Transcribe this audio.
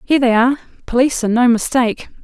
Here they are. Police are no mistake.